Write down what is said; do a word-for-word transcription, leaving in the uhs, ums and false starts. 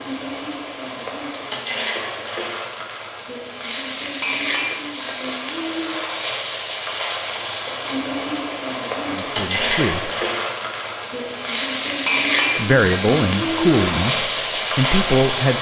variable and cooling, and people had